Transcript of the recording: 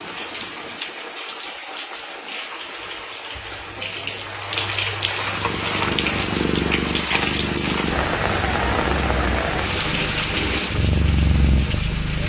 (no speech)